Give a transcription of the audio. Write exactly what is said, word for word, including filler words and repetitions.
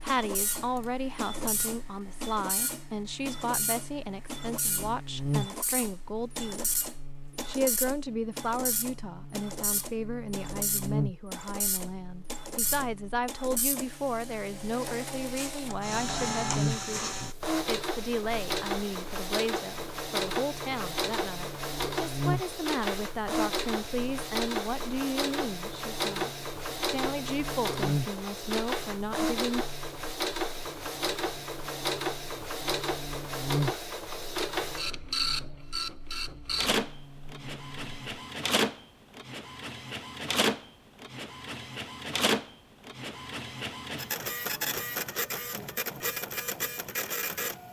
Patty is already house hunting on the sly, and she's bought Bessie an expensive watch and a string of gold beads. She has grown to be the flower of Utah and has found favor in the eyes of many who are high in the land. Besides, as I've told you before, there is no earthly reason why I should have been included. It's the delay, I mean, for the Blaisdell, for the whole town, for that matter. Just what is the matter with that doctrine, please, and what do you mean, she said. Stanley G. Fulton, you must know for not giving...